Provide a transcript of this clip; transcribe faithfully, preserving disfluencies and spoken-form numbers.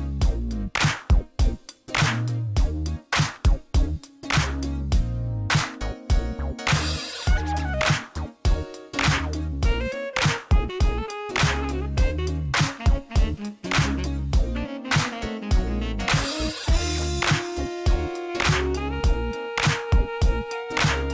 (no speech)